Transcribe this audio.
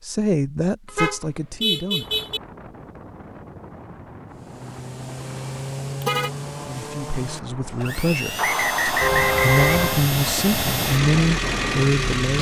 Say, that fits like a T, don't it? A few paces with real pleasure. The nod in the simple, and then heard the low